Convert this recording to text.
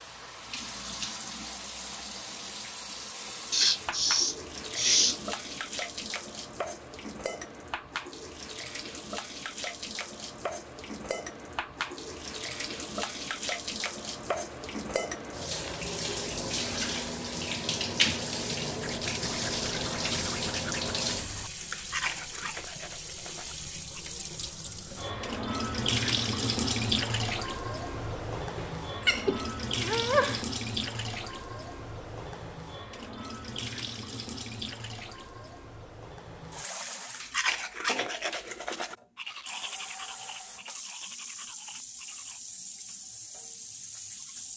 (no speech)